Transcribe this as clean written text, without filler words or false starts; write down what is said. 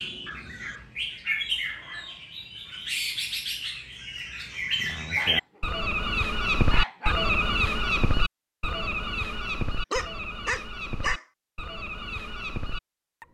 (no speech)